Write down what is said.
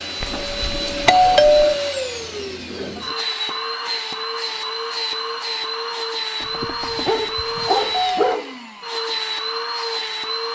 (no speech)